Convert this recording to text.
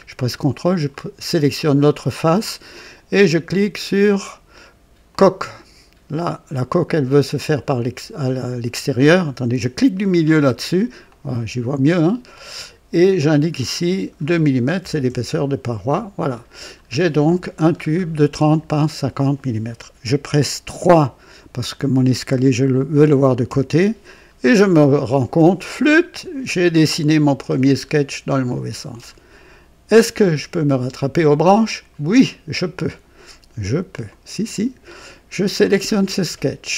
Je presse CTRL, je sélectionne l'autre face et je clique sur coque. Là, la coque, elle veut se faire par l'extérieur. Attendez, je clique du milieu là-dessus. Voilà, j'y vois mieux. Hein. Et j'indique ici 2 mm, c'est l'épaisseur des parois. Voilà. J'ai donc un tube de 30 par 50 mm. Je presse 3 parce que mon escalier, je veux le voir de côté. Et je me rends compte, flûte, j'ai dessiné mon premier sketch dans le mauvais sens. Est-ce que je peux me rattraper aux branches? Oui, je peux. Je peux. Si. Je sélectionne ce sketch.